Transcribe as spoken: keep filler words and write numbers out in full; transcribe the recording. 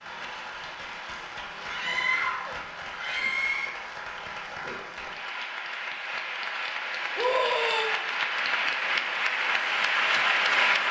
(no speech)